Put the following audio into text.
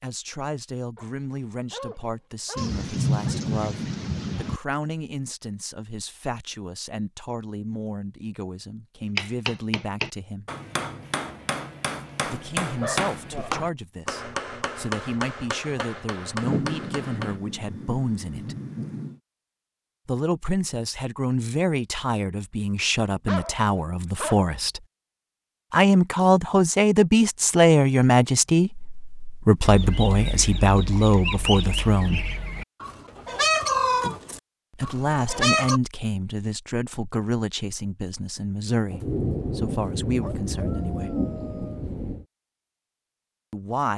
As Trysdale grimly wrenched apart the seam of his last glove, the crowning instance of his fatuous and tardily mourned egoism came vividly back to him. The king himself took charge of this, so that he might be sure that there was no meat given her which had bones in it. The little princess had grown very tired of being shut up in the tower of the forest. "I am called Jose the Beast Slayer, your majesty," replied the boy as he bowed low before the throne. At last an end came to this dreadful gorilla chasing business in Missouri, so far as we were concerned anyway. Why